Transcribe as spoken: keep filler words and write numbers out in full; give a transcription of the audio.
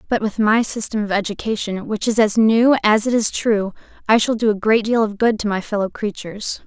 But with my system of education, which is as new as it is true, I shall do a great deal of good to my fellow creatures.